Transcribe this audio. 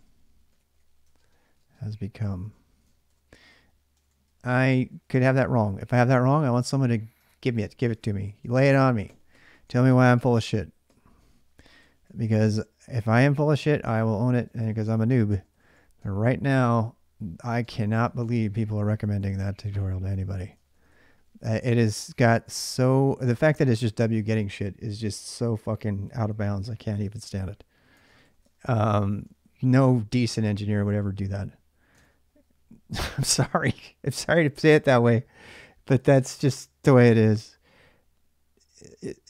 has become. I could have that wrong. If I have that wrong, I want someone to give it to me. Lay it on me. Tell me why I'm full of shit. Because if I am full of shit, I will own it because I'm a noob. But right now, I cannot believe people are recommending that tutorial to anybody. It has got so... The fact that it's just W getting shit is just so fucking out of bounds. I can't even stand it. No decent engineer would ever do that. I'm sorry. I'm sorry to say it that way. But that's just the way it is.